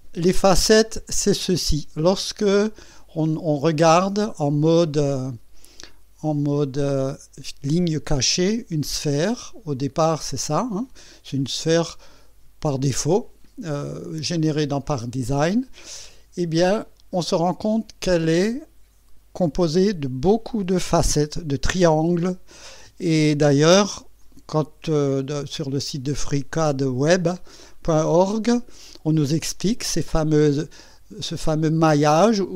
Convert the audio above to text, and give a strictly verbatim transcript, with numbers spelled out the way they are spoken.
Les facettes, c'est ceci. Lorsque on, on regarde en mode, euh, en mode euh, ligne cachée une sphère, au départ c'est ça, hein, c'est une sphère par défaut, euh, générée dans Par Design, eh bien on se rend compte qu'elle est composée de beaucoup de facettes, de triangles, et d'ailleurs, quand euh, de, sur le site de freecadweb point org, on nous explique ces fameuses, ce fameux maillage